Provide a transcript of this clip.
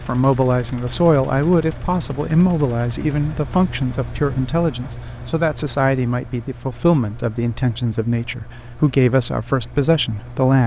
For mobilizing the soil, I would, if possible, immobilize even the functions of pure intelligence, so that society might be the fulfillment of the intentions of nature, who gave us our first possession, the land.